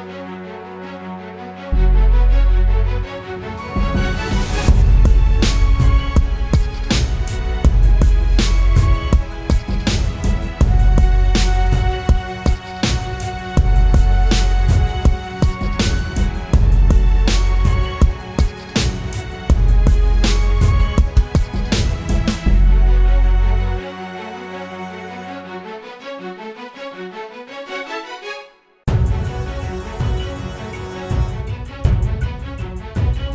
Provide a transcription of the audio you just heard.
(no speech)